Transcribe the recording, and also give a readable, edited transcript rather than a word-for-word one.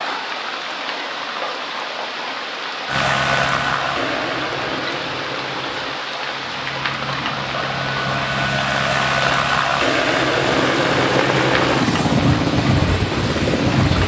(no speech)